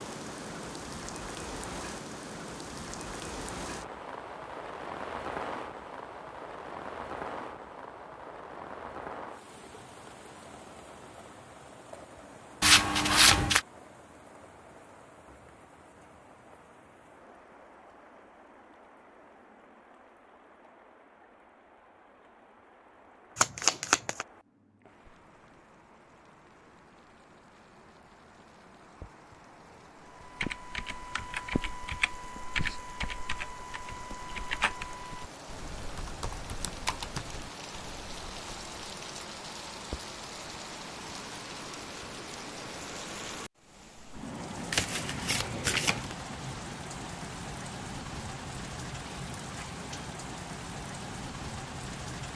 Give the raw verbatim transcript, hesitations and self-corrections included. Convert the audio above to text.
(no speech)